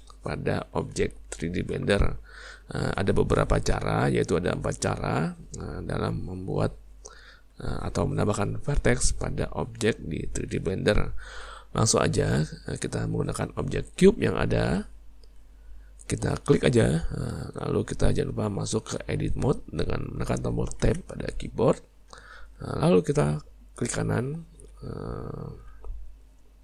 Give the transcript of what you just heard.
pada objek 3D Blender. Ada beberapa cara, yaitu ada 4 cara dalam membuat atau menambahkan vertex pada objek di 3D Blender. Langsung aja kita menggunakan objek cube yang ada. Kita klik aja, lalu kita jangan lupa masuk ke edit mode dengan menekan tombol tab pada keyboard. Lalu kita klik kanan,